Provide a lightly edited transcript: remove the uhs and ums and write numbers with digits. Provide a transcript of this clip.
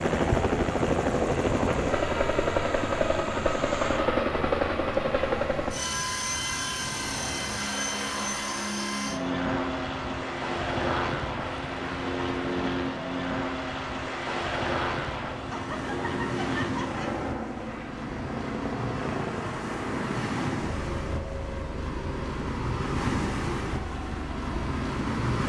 (no speech)